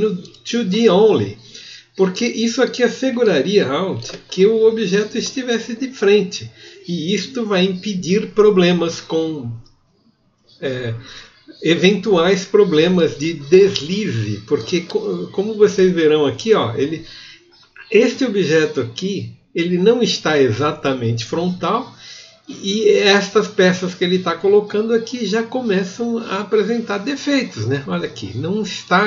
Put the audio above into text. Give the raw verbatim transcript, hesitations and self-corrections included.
no to D only, porque isso aqui asseguraria Alt que o objeto estivesse de frente, e isto vai impedir problemas com é, eventuais problemas de deslize, porque como vocês verão aqui, ó, ele, este objeto aqui ele não está exatamente frontal, e estas peças que ele está colocando aqui já começam a apresentar defeitos, né? Olha aqui, não está